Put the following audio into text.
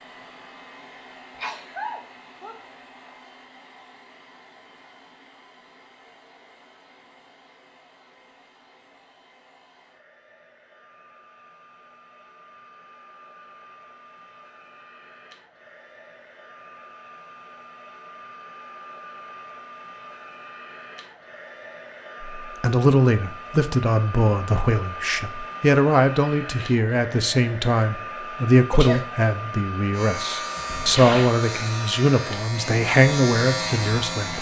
And a little later lifted on board the whaling ship. He had arrived only to hear at the same time that the acquittal had the rearrest. Saw one of the king's uniforms they hang the wearer to the nearest lamp